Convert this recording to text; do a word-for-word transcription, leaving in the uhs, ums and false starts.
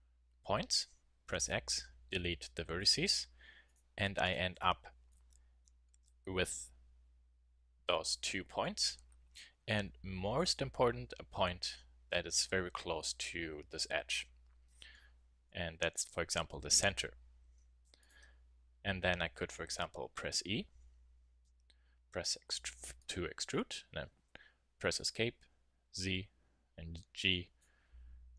points, press X, delete the vertices, and I end up with those two points. And most important, a point that is very close to this edge. And that's, for example, the center. And then I could, for example, press E, press extrude to extrude, and then press Escape, Z, and G